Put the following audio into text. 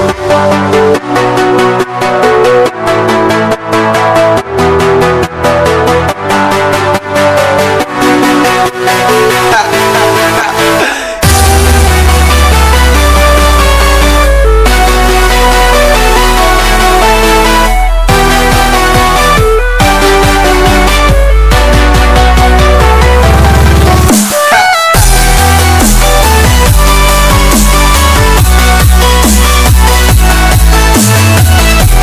(no speech)